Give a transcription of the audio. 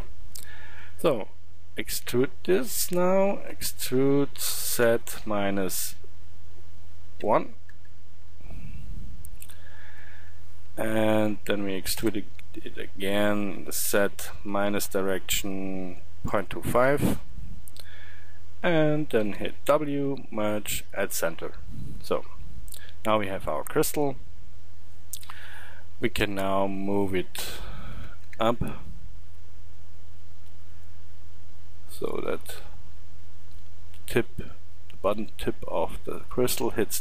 So extrude this now, extrude Z minus 1, and then we extrude it again in the Z minus direction 0.25, and then hit W, merge, add center. So now we have our crystal. We can now move it up so that the bottom tip of the crystal hits